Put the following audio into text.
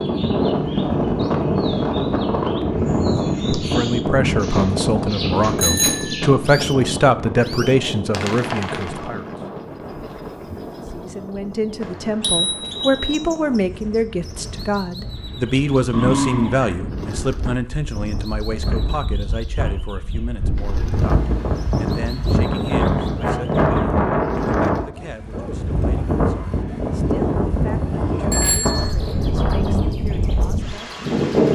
Friendly pressure upon the Sultan of Morocco to effectually stop the depredations of the Riffian coast pirates. Susan went into the temple, where people were making their gifts to God. The bead was of no seeming value, and slipped unintentionally into my waistcoat pocket as I chatted for a few minutes more with the doctor. And then, shaking hands, I said goodbye, and went back to the cab where I was still waiting outside. Still, the fact that the truth is makes the period possible.